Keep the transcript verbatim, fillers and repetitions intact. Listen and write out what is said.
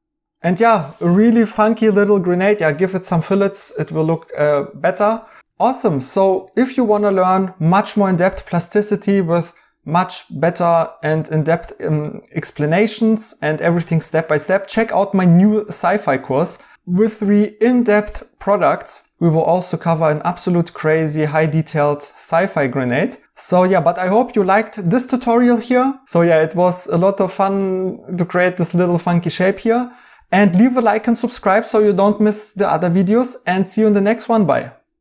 And yeah, a really funky little grenade. Yeah, give it some fillets. It will look uh, better. Awesome. So if you want to learn much more in-depth plasticity with much better and in-depth um, explanations and everything step by step, check out my new sci-fi course with three in-depth products. We will also cover an absolute crazy high detailed sci-fi grenade. So yeah, but I hope you liked this tutorial here. So yeah, it was a lot of fun to create this little funky shape here. And leave a like and subscribe so you don't miss the other videos, and see you in the next one. Bye.